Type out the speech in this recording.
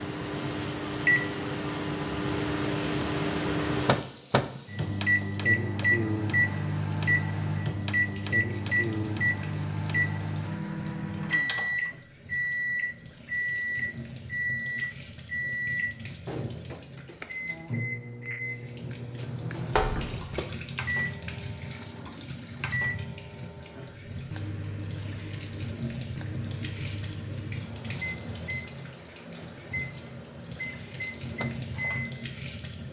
into